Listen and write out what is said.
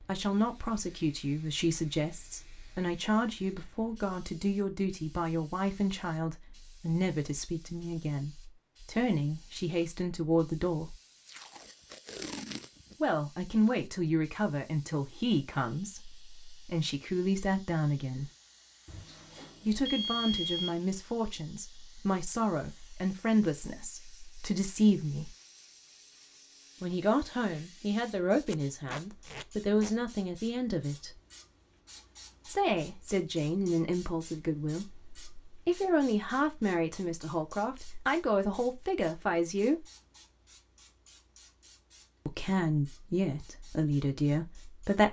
I shall not prosecute you, as she suggests, and I charge you before God to do your duty by your wife and child, and never to speak to me again." Turning, she hastened toward the door. "Well, I can wait till you recover and till he comes," and she coolly sat down again. "You took advantage of my misfortunes, my sorrow and friendlessness, to deceive me." When he got home he had the rope in his hand, but there was nothing at the end of it. "Say," said Jane in an impulse of goodwill, "if you're only half married to Mr. Holcroft, I'd go with a whole figure if I was you." "You can yet, Alida dear, but that